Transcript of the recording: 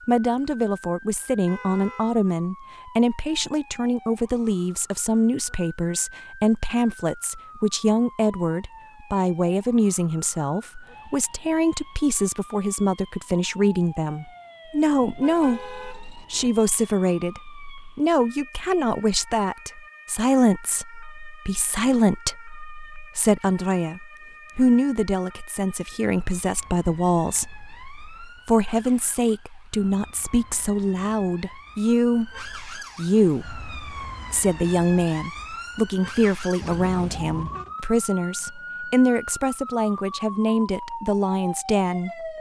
Madame de Villefort was sitting on an ottoman and impatiently turning over the leaves of some newspapers and pamphlets which young Edward, by way of amusing himself, was tearing to pieces before his mother could finish reading them. "No, no," she vociferated. "No, you cannot wish that." "Silence! Be silent!" said Andrea, who knew the delicate sense of hearing possessed by the walls. "For heaven's sake, do not speak so loud. You, said the young man, looking fearfully around him. Prisoners, in their expressive language, have named it the Lion's Den.